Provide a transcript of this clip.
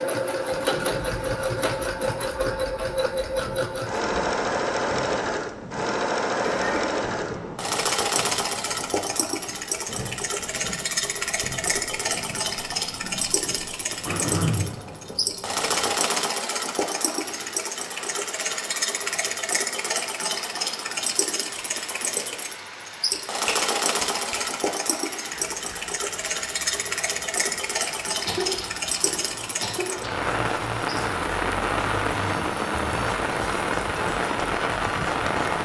(no speech)